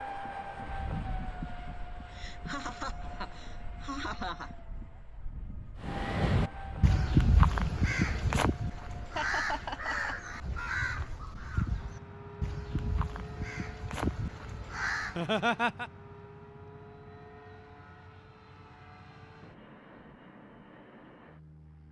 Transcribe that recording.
(no speech)